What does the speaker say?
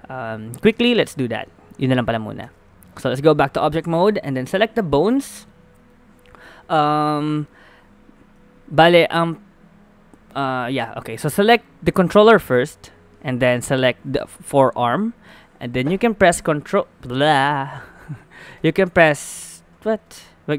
quickly, let's do that. Yun na lang pala muna. So let's go back to object mode and then select the bones. Okay, so select the controller first and then select the forearm, and then you can press control. You can press what?